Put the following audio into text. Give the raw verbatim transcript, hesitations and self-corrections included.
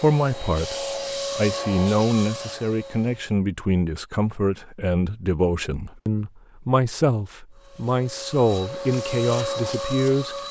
For my part, I see no necessary connection between discomfort and devotion. In myself, my soul in chaos disappears,